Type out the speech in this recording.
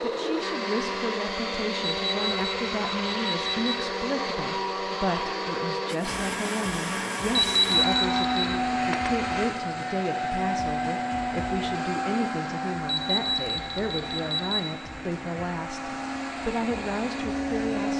That she should risk her reputation to run after that man was inexplicable, but it was just like Helena. Yes, the others agreed. We can't wait till the day of the Passover. If we should do anything to him on that day, there would be a riot. They laughed. But I had roused her curiosity.